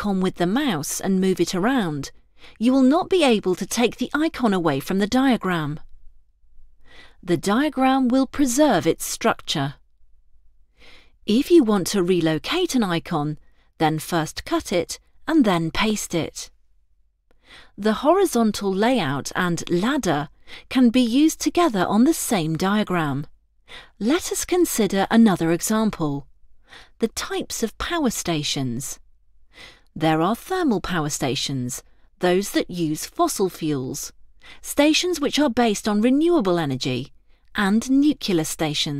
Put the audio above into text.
icon with the mouse and move it around, you will not be able to take the icon away from the diagram. The diagram will preserve its structure. If you want to relocate an icon, then first cut it and then paste it. The horizontal layout and ladder can be used together on the same diagram. Let us consider another example. The types of power stations. There are thermal power stations, those that use fossil fuels, stations which are based on renewable energy, and nuclear stations.